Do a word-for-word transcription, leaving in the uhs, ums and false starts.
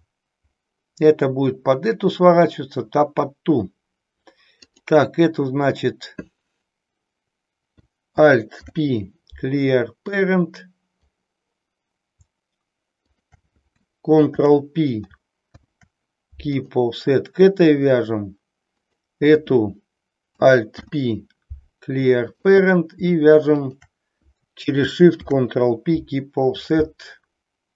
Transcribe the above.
Это будет под эту сворачиваться, та под ту. Так, эту значит Alt-P Clear Parent. Ctrl-P Keep Offset к этой вяжем. Эту Alt-P Clear Parent и вяжем через Shift Ctrl-P Keep Offset